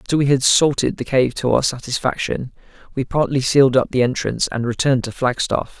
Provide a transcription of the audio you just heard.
After we had sorted the cave to our satisfaction, we partly sealed up the entrance and returned to Flagstaff.